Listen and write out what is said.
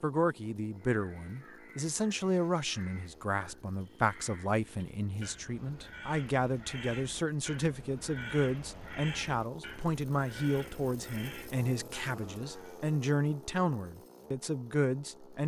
For Gorky, the bitter one, is essentially a Russian in his grasp on the facts of life and in his treatment. I gathered together certain certificates of goods and chattels, pointed my heel towards him and his cabbages, and journeyed townward. Bits of goods and